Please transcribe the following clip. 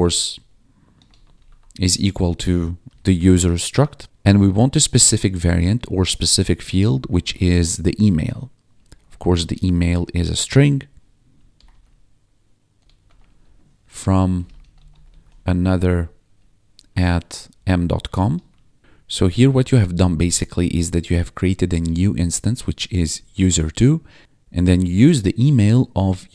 source is equal to the user struct, and we want a specific variant or specific field, which is the email. Of course, the email is a string from another at m.com. So here what you have done basically is that you have created a new instance, which is user2, and then you use the email of